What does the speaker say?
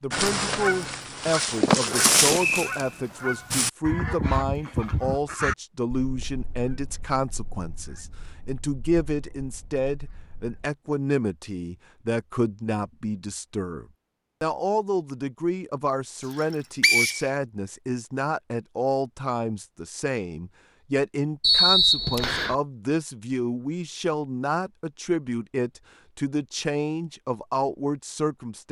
The principal effort of the Stoical ethic was to free the mind from all such delusion and its consequences, and to give it instead an equanimity that could not be disturbed. Now, although the degree of our serenity or sadness is not at all times the same, yet in consequence of this view we shall not attribute it to the change of outward circumstances,